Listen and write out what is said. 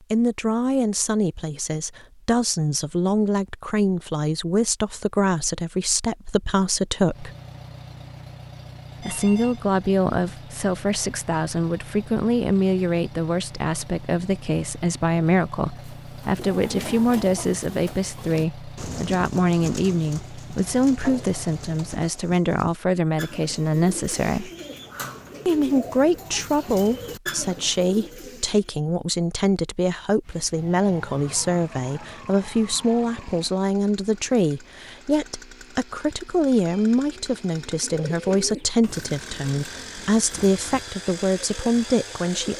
In the dry and sunny places, dozens of long-legged crane flies whizzed off the grass at every step the passer took. A single globule of sulfur 6000 would frequently ameliorate the worst aspect of the case as by a miracle, after which a few more doses of Apis 3, a drop morning and evening, would so improve the symptoms as to render all further medication unnecessary. "I'm in great trouble," said she, taking what was intended to be a hopelessly melancholy survey of a few small apples lying under the tree, yet a critical ear might have noticed in her voice a tentative tone as to the effect of the words upon Dick when she